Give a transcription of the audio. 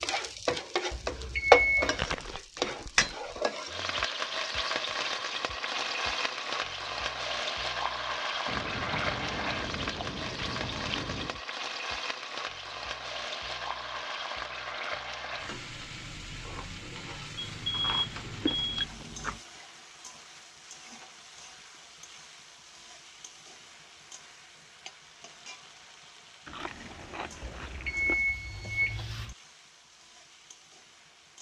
(no speech)